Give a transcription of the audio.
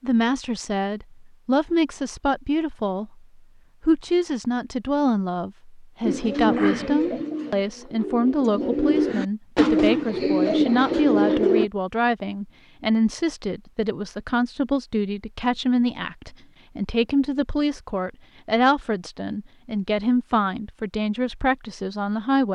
The Master said, "Love makes a spot beautiful. Who chooses not to dwell in love? Has he got wisdom?" Place informed the local policeman that the baker's boy should not be allowed to read while driving, and insisted that it was the constable's duty to catch him in the act, and take him to the police court at Alfredston and get him fined for dangerous practices on the highway.